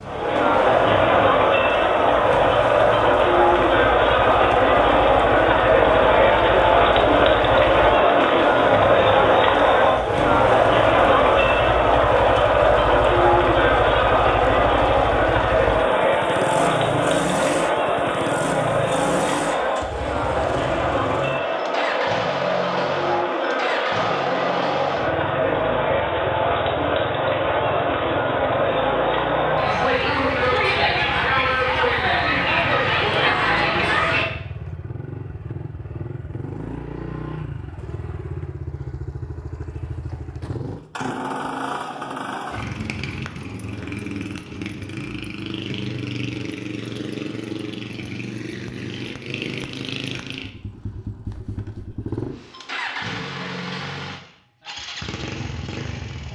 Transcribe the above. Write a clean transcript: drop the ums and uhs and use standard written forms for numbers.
(no speech)